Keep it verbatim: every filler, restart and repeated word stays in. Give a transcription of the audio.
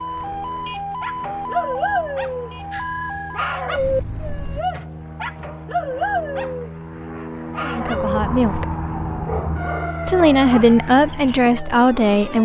Cup of hot milk. Selena had been up and dressed all day and